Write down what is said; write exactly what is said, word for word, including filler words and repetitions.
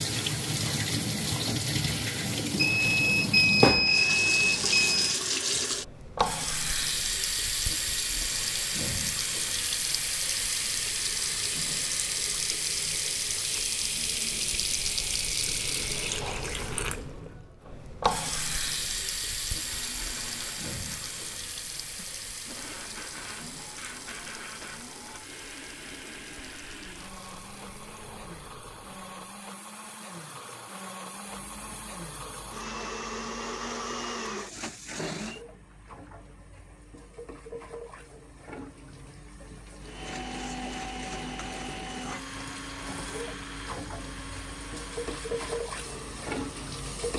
(no speech)